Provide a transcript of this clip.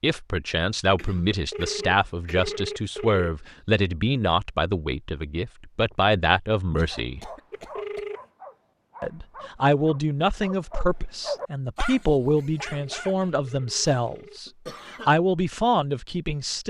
If perchance thou permittest the staff of justice to swerve, let it be not by the weight of a gift, but by that of mercy. I will do nothing of purpose, and the people will be transformed of themselves. I will be fond of keeping still.